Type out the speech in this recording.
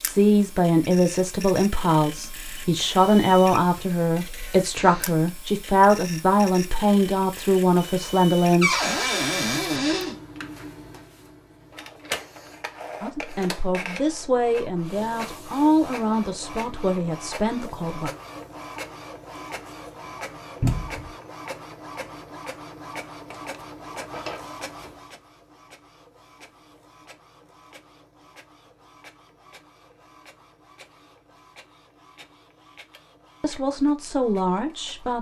Seized by an irresistible impulse, he shot an arrow after her. It struck her. She felt a violent pain dart through one of her slender limbs, and poked this way and that all around the spot where he had spent the cold one. This was not so large, but